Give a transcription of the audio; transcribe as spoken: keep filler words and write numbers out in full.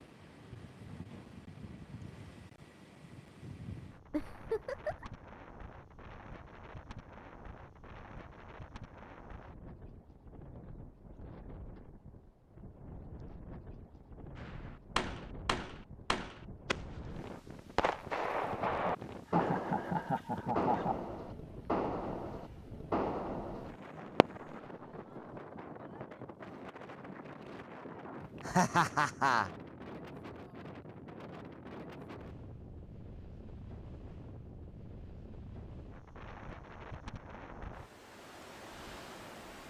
Ha ha ha ha.